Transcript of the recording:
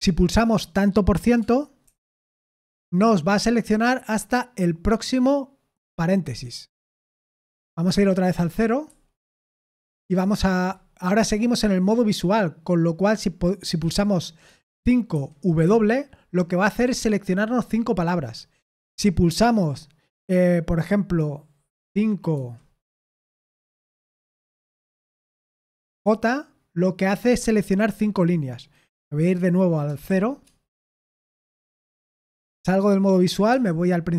Si pulsamos tanto por ciento, nos va a seleccionar hasta el próximo paréntesis. Vamos a ir otra vez al 0 y ahora seguimos en el modo visual, con lo cual si pulsamos 5W, lo que va a hacer es seleccionarnos 5 palabras. Si pulsamos, por ejemplo, 5J, lo que hace es seleccionar 5 líneas. Me voy a ir de nuevo al 0. Salgo del modo visual, me voy al principio.